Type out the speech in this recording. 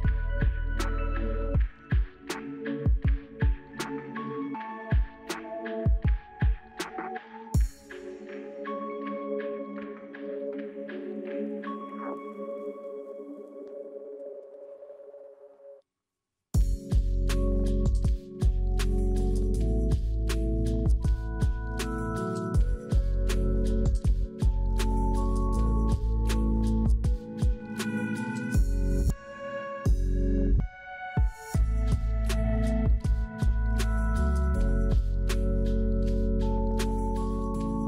(no speech)